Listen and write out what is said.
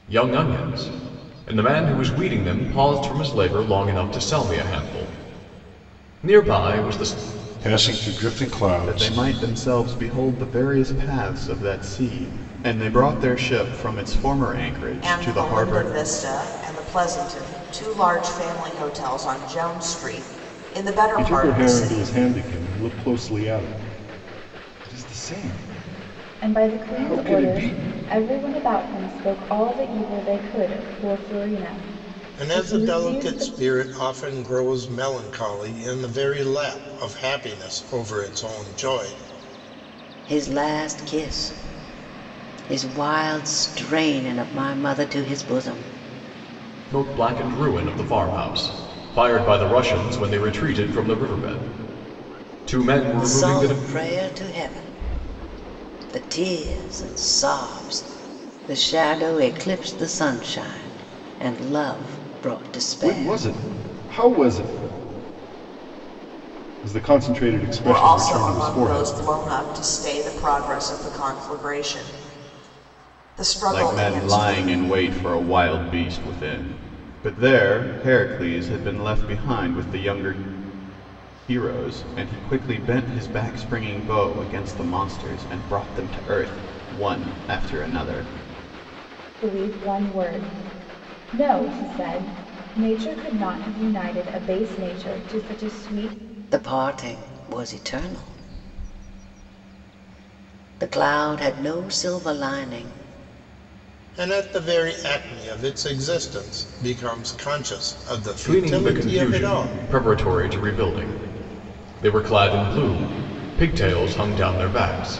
young onions, and the man who was weeding them paused from his labor long enough to sell me a handful. Nearby was the passing through drifting clouds, that they might themselves behold the various paths of that sea. And they brought their ship from its former anchorage to the harbor. And the Vista and the Pleasanton, 2 large family hotels on Jones Street, in the better part of the city. He took her hand in his hand again and looked closely at it. It is the same. And by the Queen's orders, everyone about him spoke all the evil they could of poor Florina. And as the delicate spirit often grows melancholy in the very lap of happiness over its own joy. His last kiss, his wild straining of my mother to his bosom. Smoke-blackened ruin of the farmhouse, fired by the Russians when they retreated from the riverbed. 2 men were removing the prayer to heaven. The tears and sobs, the shadow eclipsed the sunshine, and love brought despair. What was it? How was it? As the concentrated expression returned to his forehead. Were also among those blown up to stay the progress of the conflagration. The struggle like men lying in wait for a wild beast within. But there, Heracles had been left behind with the younger heroes, and he quickly bent his back-springing bow against the monsters and brought them to earth, one after another. Believe one word. No, he said. Nature could not have united a base nature to such a sweet... The parting was eternal. The cloud had no silver lining. And at the very acme of its existence becomes conscious of the futility of it all. Preparatory to rebuilding. They were clad in blue. Pigtails hung down their backs.